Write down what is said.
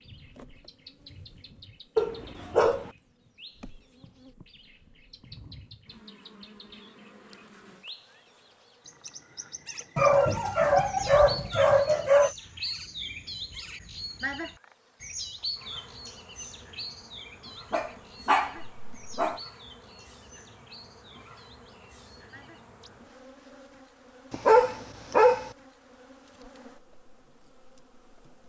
Bye bye.